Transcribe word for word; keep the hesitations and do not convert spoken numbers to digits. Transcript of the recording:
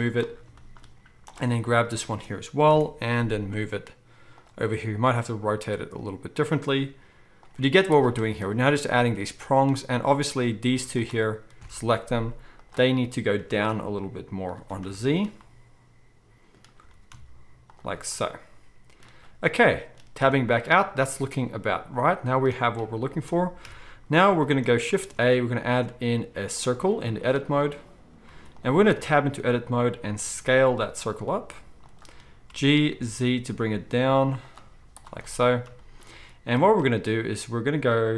move it, and then grab this one here as well, and then move it over here. You might have to rotate it a little bit differently, but you get what we're doing here. We're now just adding these prongs, and obviously these two here, select them. They need to go down a little bit more on the Z, like so. Okay, tabbing back out, that's looking about right. Now we have what we're looking for. Now we're gonna go Shift A, we're gonna add in a circle in the edit mode. And we're gonna tab into edit mode and scale that circle up. G, Z to bring it down, like so. And what we're gonna do is we're gonna go